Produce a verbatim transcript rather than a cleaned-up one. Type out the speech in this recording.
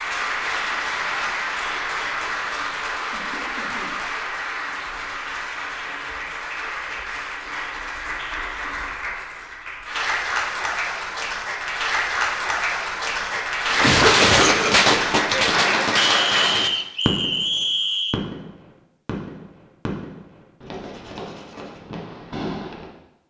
(no speech)